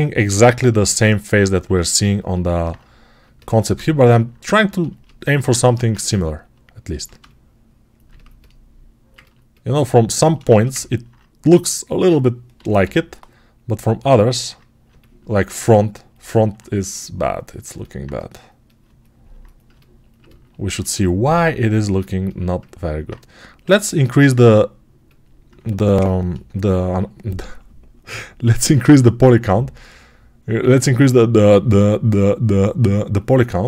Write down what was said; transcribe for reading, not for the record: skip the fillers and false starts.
exactly the same face that we're seeing on the concept here, but I'm trying to aim for something similar, at least. You know, from some points it looks a little bit like it, but from others, like front is bad. It's looking bad. We should see why it is looking not very good. Let's increase let's increase the poly count. Let's increase the poly count.